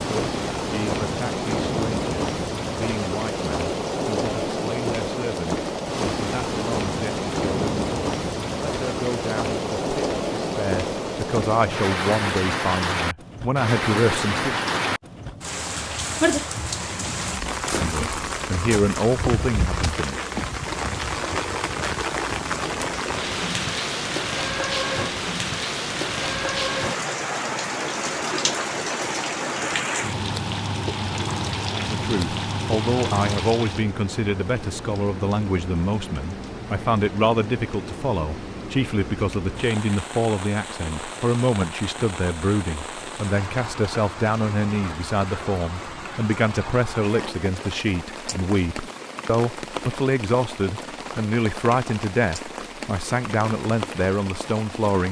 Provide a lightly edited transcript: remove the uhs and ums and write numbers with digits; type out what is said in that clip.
Being attacked these strangers, being white men, who would have slain their servant, and for that alone death is your reward. Let her go down to the pit of despair, because I shall one day find her, when I had reversed some and here an awful thing happened to me. Although I have always been considered a better scholar of the language than most men, I found it rather difficult to follow, chiefly because of the change in the fall of the accent. For a moment she stood there brooding, and then cast herself down on her knees beside the form, and began to press her lips against the sheet and weep. So, utterly exhausted, and nearly frightened to death, I sank down at length there on the stone flooring